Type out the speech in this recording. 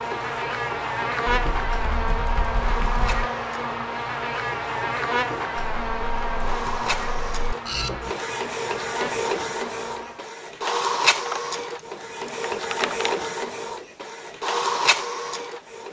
(no speech)